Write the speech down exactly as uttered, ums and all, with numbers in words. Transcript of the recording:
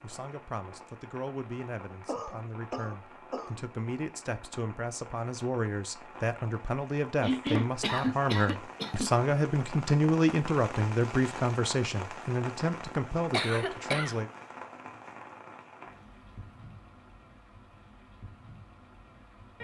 Usanga promised that the girl would be in evidence upon the return, and took immediate steps to impress upon his warriors that, under penalty of death, they must not harm her. Usanga had been continually interrupting their brief conversation in an attempt to compel the girl to translate.